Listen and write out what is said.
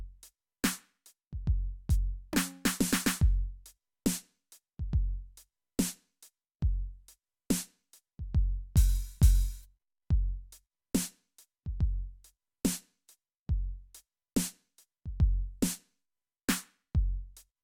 (no speech)